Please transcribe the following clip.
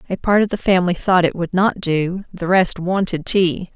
A part of the family thought it would not do, the rest wanted tea.